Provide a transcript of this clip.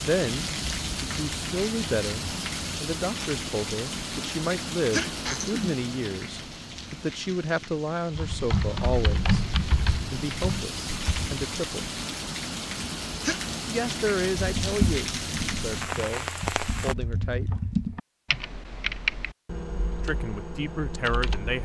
Then, she grew slowly better, and the doctors told her that she might live a good many years, but that she would have to lie on her sofa always, and be helpless and a cripple. Yes, there is, I tell you, declared Quill, holding her tight. Stricken with deeper terror than they